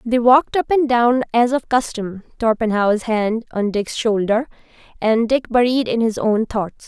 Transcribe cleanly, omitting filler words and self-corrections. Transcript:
They walked up and down as of custom, Torpenhow's hand on Dick's shoulder, and Dick buried in his own thoughts.